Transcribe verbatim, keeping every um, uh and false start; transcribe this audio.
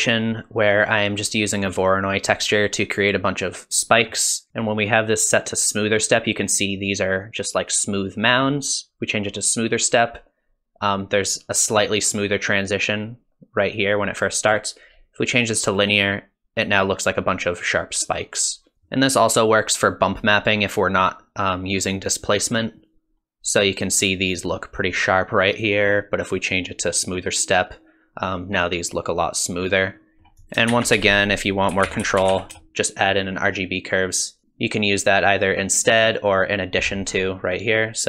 where I am just using a Voronoi texture to create a bunch of spikes. And when we have this set to smoother step, you can see these are just like smooth mounds. We change it to smoother step. Um, there's a slightly smoother transition right here when it first starts. If we change this to linear, it now looks like a bunch of sharp spikes. And this also works for bump mapping if we're not um, using displacement. So you can see these look pretty sharp right here, but if we change it to smoother step, Um, now these look a lot smoother. And once again, if you want more control, just add in an R G B curves. You can use that either instead or in addition to right here. So